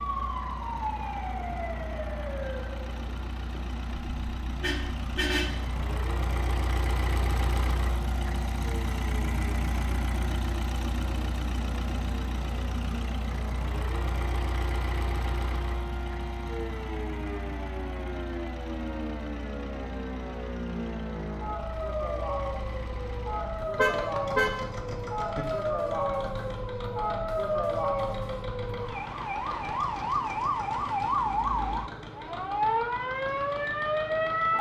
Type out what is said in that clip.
(no speech)